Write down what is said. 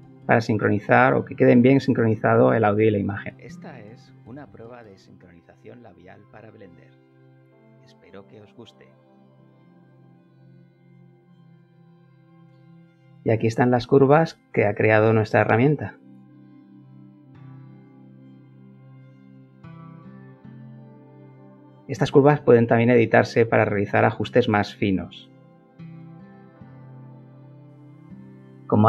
para sincronizar o que queden bien sincronizado el audio y la imagen. Esta es una prueba de sincronización labial para Blender. Espero que os guste. Y aquí están las curvas que ha creado nuestra herramienta. Estas curvas pueden también editarse para realizar ajustes más finos. Como